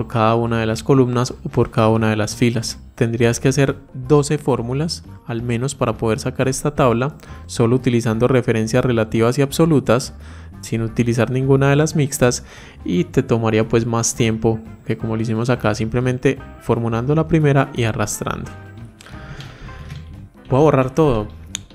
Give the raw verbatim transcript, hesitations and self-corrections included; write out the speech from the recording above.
cada una de las columnas o por cada una de las filas. Tendrías que hacer doce fórmulas al menos para poder sacar esta tabla, solo utilizando referencias relativas y absolutas, sin utilizar ninguna de las mixtas, y te tomaría pues más tiempo que como lo hicimos acá, simplemente formulando la primera y arrastrando. Voy a borrar todo.